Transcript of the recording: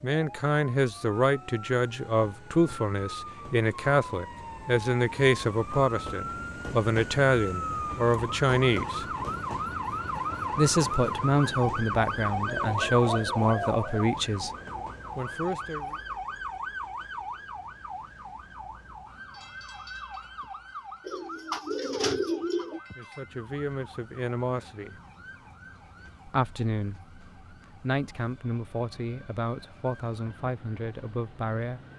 Mankind has the right to judge of truthfulness in a Catholic, as in the case of a Protestant, of an Italian, or of a Chinese. This has put Mount Hope in the background and shows us more of the upper reaches. When first there's such a vehemence of animosity. Afternoon. Night camp number 40, about 4,500 above barrier,